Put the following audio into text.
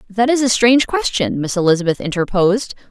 "That is a strange question," Miss Elizabeth interposed.